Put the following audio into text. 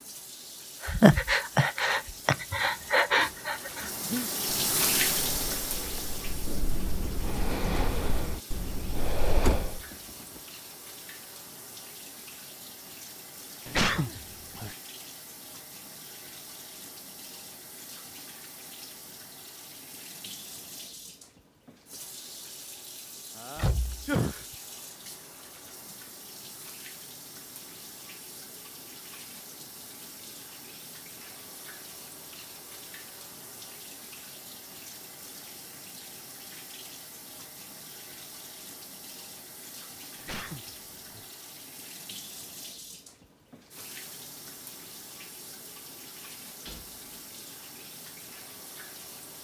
(no speech)